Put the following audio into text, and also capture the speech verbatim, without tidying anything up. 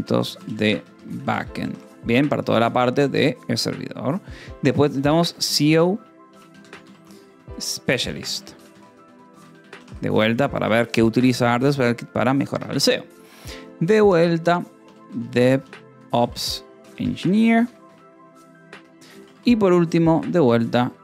de backend. Bien, para toda la parte del servidor. Después necesitamos S E O Specialist. De vuelta para ver qué utilizar para mejorar el S E O. De vuelta, DevOps Engineer. Y por último, de vuelta,